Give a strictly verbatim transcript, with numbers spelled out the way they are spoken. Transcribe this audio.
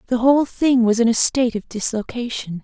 The whole thing was in a state of dislocation.